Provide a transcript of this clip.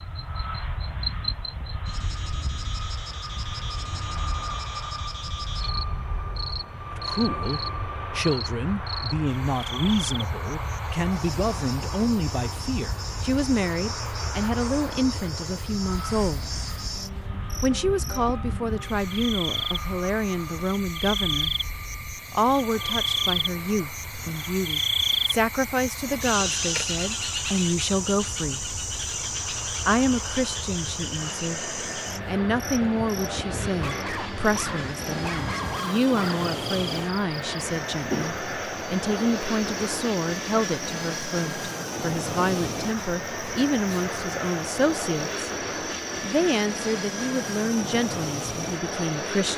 Cruel, children, being not reasonable, can be governed only by fear. She was married and had a little infant of a few months old. When she was called before the tribunal of Hilarion, the Roman governor, all were touched by her youth and beauty. Sacrifice to the gods, they said, and you shall go free. I am a Christian, she answered, and nothing more would she say. Press her as the last. You are more afraid than I, she said gently, and taking the point of the sword, held it to her throat. For his violent temper, even amongst his own associates, they answered that he would learn gentleness when he became a Christian.